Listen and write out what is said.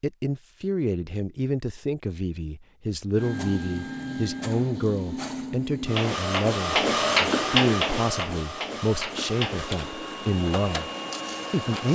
It infuriated him even to think of Vivi, his little Vivi, his own girl, entertaining a lover, being possibly most shameful thought, in love.